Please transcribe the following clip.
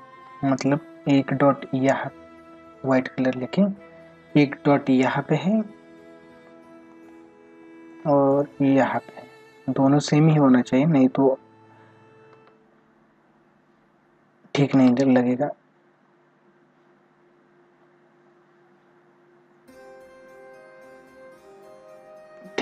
मतलब एक डॉट यहाँ वाइट कलर लिखें, एक डॉट यहाँ पे है और यहाँ पे है, दोनों सेम ही होना चाहिए, नहीं तो ठीक नहीं लगेगा।